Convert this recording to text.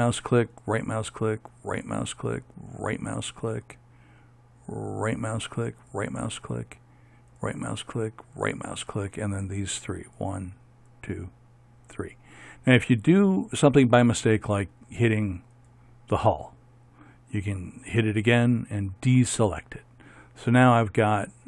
mouse click, right mouse click, right mouse click, right mouse click, right mouse click, right mouse click, right mouse click, right mouse click, and then these three. 1, 2, 3. Now if you do something by mistake like hitting the hull, you can hit it again and deselect it. So now I've got